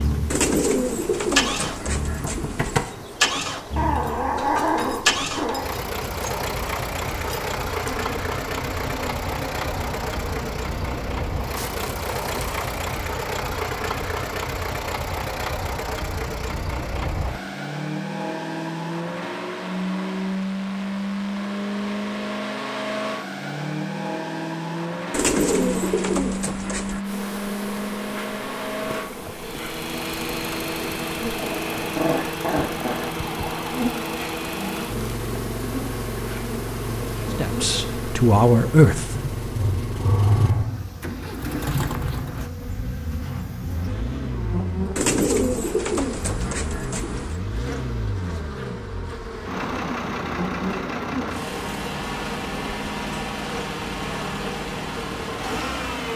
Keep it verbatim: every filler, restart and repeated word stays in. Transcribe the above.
Steps to our Earth.